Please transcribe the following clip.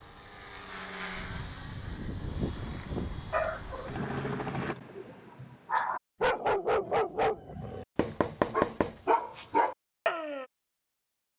(no speech)